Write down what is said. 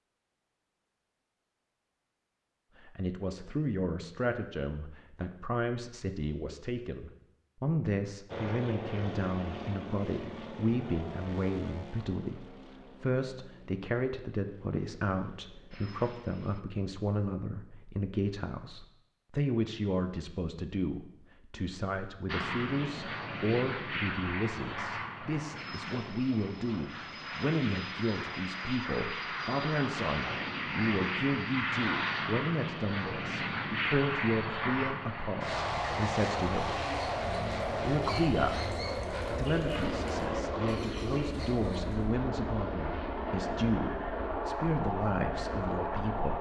And it was through your stratagem that Priam's city was taken. On this, the women came down in a body, weeping and wailing bitterly. First, they carried the dead bodies out and propped them up against one another in a gatehouse. Say which you are disposed to do, to side with the suitors or with Ulysses. This is what we will do. When we have killed these people, father and son, we will kill you too. When he had done this, he pulled Euryclea apart and said to her, Euryclea, Telemachus says you are to close the doors in the women's apartment. His due. Spare the lives of your people.